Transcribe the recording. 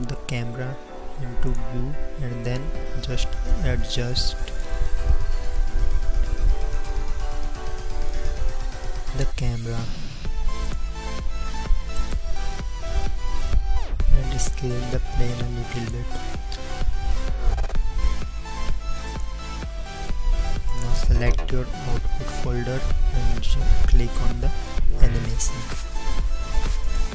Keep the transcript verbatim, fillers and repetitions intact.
the camera into view and then just adjust the camera and scale the plane a little bit. Now select your output folder and click on the animation.